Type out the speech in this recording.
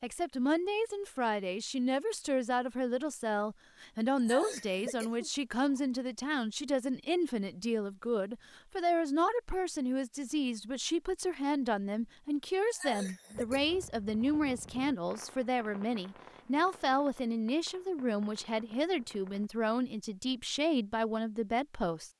Except Mondays and Fridays, she never stirs out of her little cell, and on those days on which she comes into the town she does an infinite deal of good, for there is not a person who is diseased but she puts her hand on them and cures them. The rays of the numerous candles, for there were many, now fell within a niche of the room which had hitherto been thrown into deep shade by one of the bedposts.